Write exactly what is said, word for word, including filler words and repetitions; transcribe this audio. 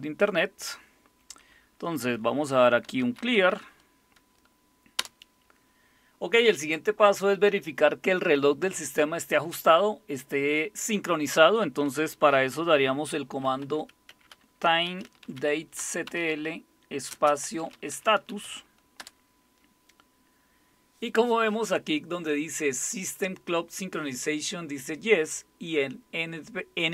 de internet. Entonces vamos a dar aquí un clear. Ok, el siguiente paso es verificar que el reloj del sistema esté ajustado, esté sincronizado. Entonces para eso daríamos el comando timedatectl espacio status. Y como vemos aquí donde dice System Clock Synchronization dice yes y en N